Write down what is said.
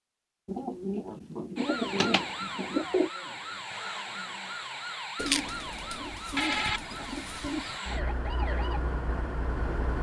(no speech)